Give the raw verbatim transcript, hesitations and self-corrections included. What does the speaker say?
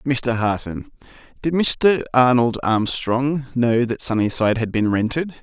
Mister Harton, did Mister Arnold Armstrong know that Sunnyside had been rented?